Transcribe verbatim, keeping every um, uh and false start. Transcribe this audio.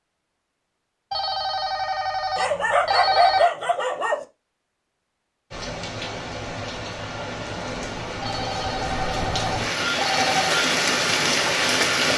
(no speech)